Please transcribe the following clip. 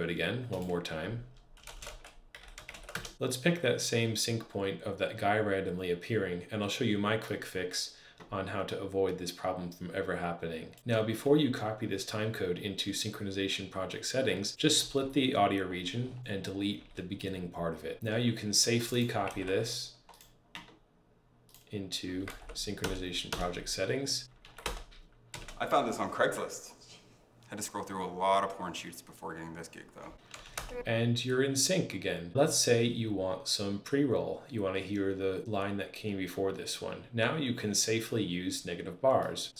Do it again, one more time. Let's pick that same sync point of that guy randomly appearing, and I'll show you my quick fix on how to avoid this problem from ever happening. Now, before you copy this timecode into synchronization project settings, just split the audio region and delete the beginning part of it. Now you can safely copy this into synchronization project settings. I found this on Craigslist. Had to scroll through a lot of porn shoots before getting this gig though. And you're in sync again. Let's say you want some pre-roll. You want to hear the line that came before this one. Now you can safely use negative bars.